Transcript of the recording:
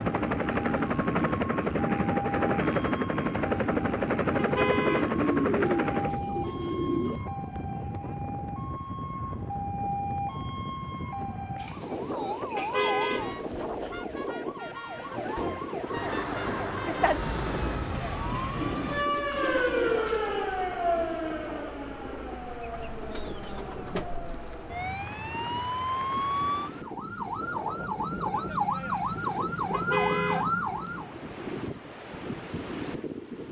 (no speech)